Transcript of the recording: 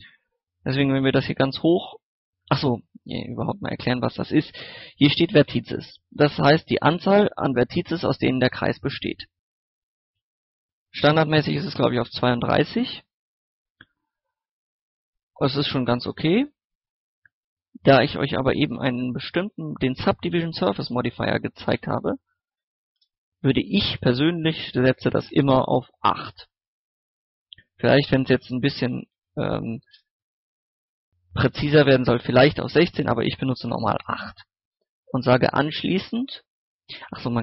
Deswegen, wenn wir das hier ganz hoch... Achso, überhaupt mal erklären, was das ist. Hier steht Vertizes. Das heißt die Anzahl an Vertizes, aus denen der Kreis besteht. Standardmäßig ist es, glaube ich, auf 32. Das ist schon ganz okay. Da ich euch aber eben einen bestimmten, den Subdivision Surface Modifier gezeigt habe, würde ich persönlich setze das immer auf 8. Vielleicht, wenn es jetzt ein bisschen präziser werden soll, vielleicht auf 16, aber ich benutze normal 8. Und sage anschließend, achso,